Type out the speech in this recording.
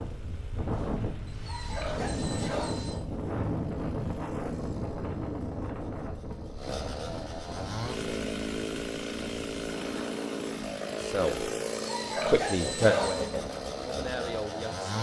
So, quickly turn away.